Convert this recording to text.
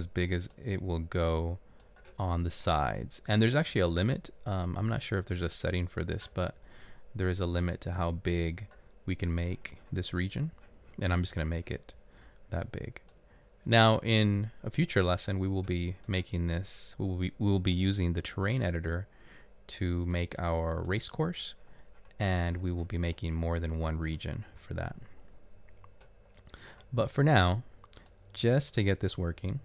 as big as it will go on the sides. And there's actually a limit. I'm not sure if there's a setting for this, but there is a limit to how big we can make this region. And I'm just going to make it that big. Now in a future lesson, we will be making this, we will be using the terrain editor to make our race course, and we will be making more than one region for that. But for now, just to get this working,